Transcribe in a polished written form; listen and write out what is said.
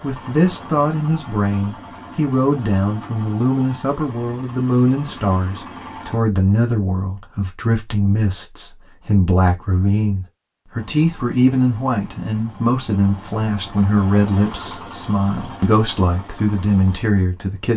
With this thought in his brain, he rode down from the luminous upper world of the moon and stars toward the nether world of drifting mists and black ravines. Her teeth were even and white, and most of them flashed when her red lips smiled, ghost-like, through the dim interior to the kitchen.